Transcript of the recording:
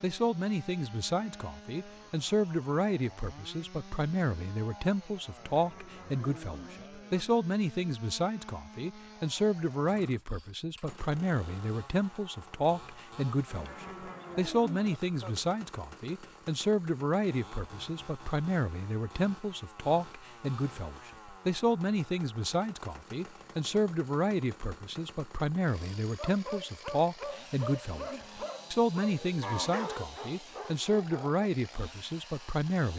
They sold many things besides coffee, and served a variety of purposes, but primarily they were temples of talk and good fellowship. They sold many things besides coffee, and served a variety of purposes, but primarily they were temples of talk and good fellowship. They sold many things besides coffee, and served a variety of purposes, but primarily they were temples of talk and good fellowship. They sold many things besides coffee, and served a variety of purposes, but primarily they were temples of talk and good fellowship. Sold many things besides coffee, and served a variety of purposes, but primarily